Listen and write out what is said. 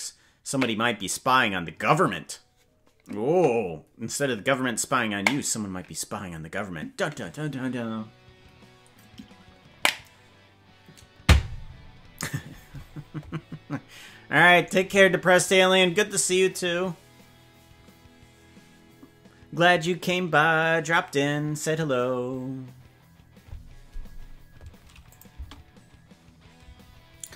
Somebody might be spying on the government. Oh, instead of the government spying on you, someone might be spying on the government. Dun, dun, dun, dun, dun. Alright, take care, depressed alien. Good to see you too. Glad you came by, dropped in, said hello.